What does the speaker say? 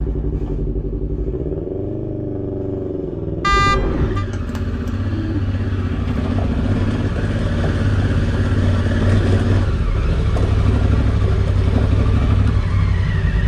(no speech)